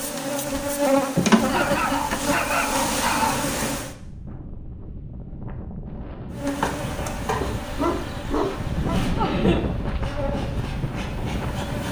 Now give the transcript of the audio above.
(no speech)